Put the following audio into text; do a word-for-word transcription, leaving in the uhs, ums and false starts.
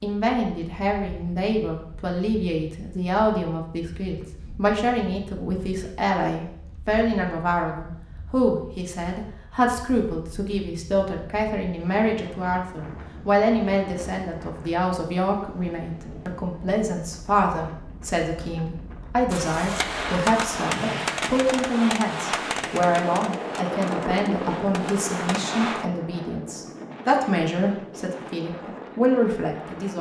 invented having endeavored to alleviate the odium of these guilds by sharing it with his ally, Ferdinand of Aragon, who, he said, had scrupled to give his daughter Catherine in marriage to Arthur, while any male descendant of the House of York remained. "Her complaisance, father," said the king. "I desire to have some put into my hands, whereupon I can depend upon his submission and obedience." "That measure," said Philip, "will reflect this